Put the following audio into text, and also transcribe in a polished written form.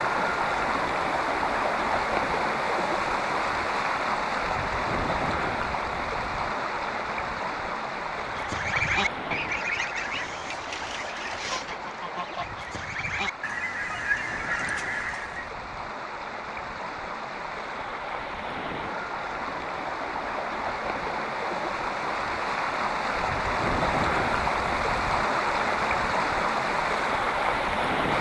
(no speech)